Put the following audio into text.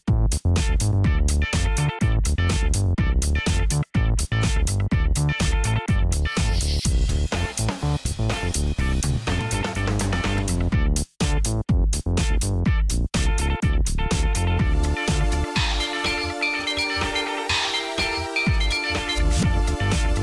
(no speech)